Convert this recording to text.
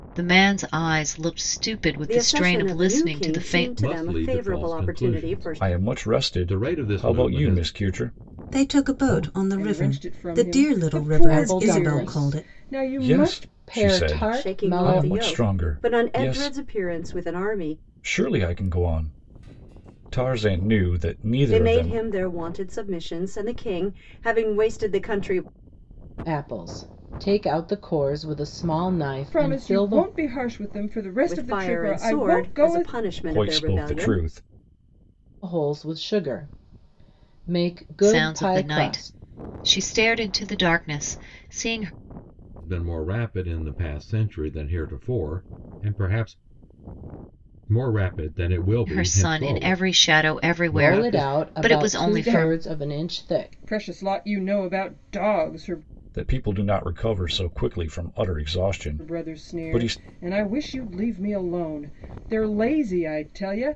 The man's eyes looked stupid with the strain of listening to the faint... to them a favorable opportunity for... I am much rested. How about you, Miss Kircher? They took a boat on the river. The dear little river, as Isabel called it. Now you must pair tart, I am much stronger. But on Edred's appearance with an army... Surely I can go on. Tarzan knew that neither of them... They made him their wonted submissions, and the king, having wasted the country... Apples. Take out the cores with a small knife and fill them... won't be harsh with them for the rest of the trip, or I won't go as a punishment of their rebellion. Spoke the truth. Holes with sugar. Make good sounds of the night. She stared into the darkness, seeing her... been more rapid in the past century than heretofore, and perhaps more rapid than it will be her son in every shadow everywhere. Roll it out but it was only 2/3 of an inch thick. Precious lot you know about dogs, her... that people do not recover so quickly from utter exhaustion. Her brother sneered, and I wish you'd leave me alone. They're lazy, I tell you.